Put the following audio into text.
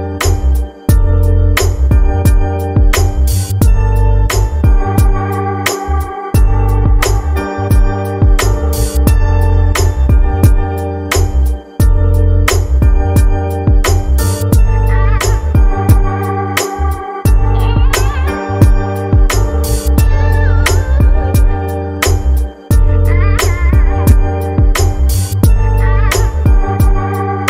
(no speech)